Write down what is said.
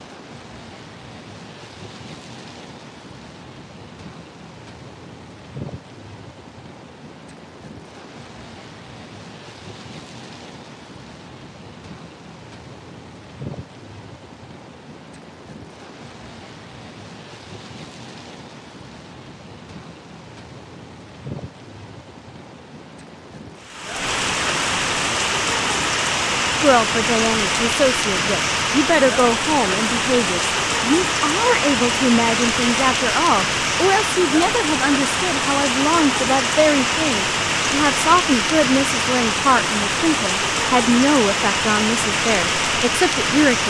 Girl, for Diana, you're so serious. You better go home and behave yourself. You are able to imagine things after all, or else you'd never have understood how I've longed for that very thing. To have softened good Mrs. Lane's heart in the twinkling had no effect on Mrs. Baird, except to irritate